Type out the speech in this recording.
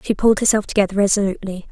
She pulled herself together resolutely.